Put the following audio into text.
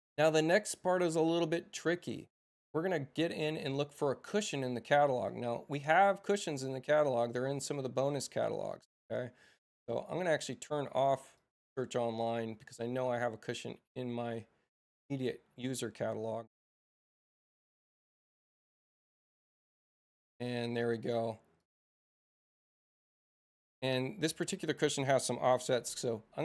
Now the next part is a little bit tricky. We're going to get in and look for a cushion in the catalog. Now we have cushions in the catalog. They're in some of the bonus catalogs. Okay. So I'm going to actually turn off search online because I know I have a cushion in my immediate user catalog. And there we go. And this particular cushion has some offsets, so I'm